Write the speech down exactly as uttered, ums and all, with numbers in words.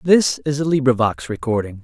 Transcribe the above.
This is a LibriVox recording.